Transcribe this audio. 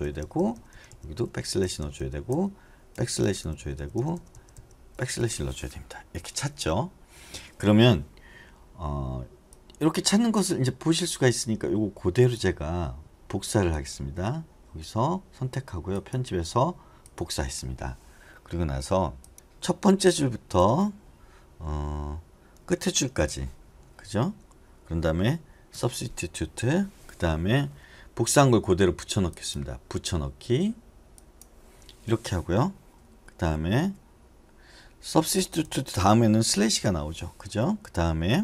넣어줘야 되고, 여기도 백슬래시 넣어줘야 되고, 백슬래시 넣어줘야 되고, 백슬래시를 넣어줘야 됩니다. 이렇게 찾죠. 그러면 이렇게 찾는 것을 이제 보실 수가 있으니까 이거 그대로 제가 복사를 하겠습니다. 여기서 선택하고요, 편집해서 복사했습니다. 그리고 나서 첫 번째 줄부터 끝에 줄까지, 그죠? 그런 다음에 substitute, 그 다음에 복사한 걸 그대로 붙여넣겠습니다. 붙여넣기 이렇게 하고요. 그 다음에 substitute 다음에는 슬래시가 나오죠, 그죠? 그 다음에